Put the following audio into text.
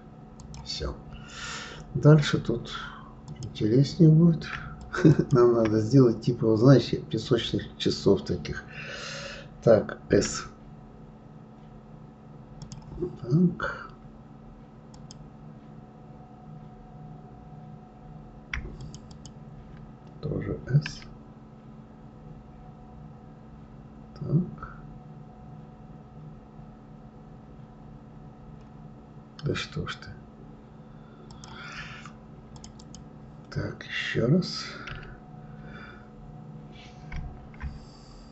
Все. Дальше тут интереснее будет. Нам надо сделать типа, знаете, песочных часов таких. Так, S. Так. Тоже S. Так. Да что ж ты. Так, еще раз.